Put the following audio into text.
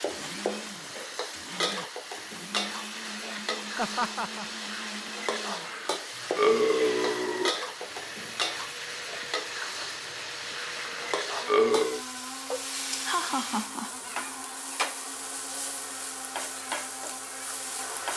(no speech)